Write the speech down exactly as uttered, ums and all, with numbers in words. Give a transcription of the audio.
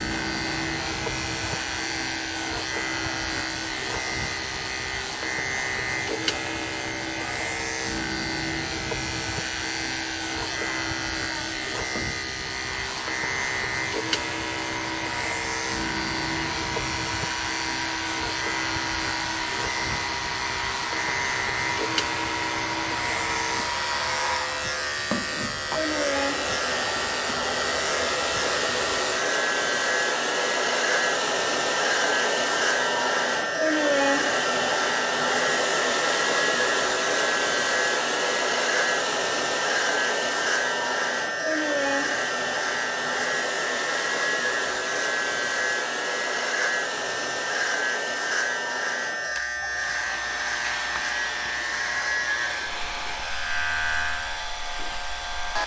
(no speech)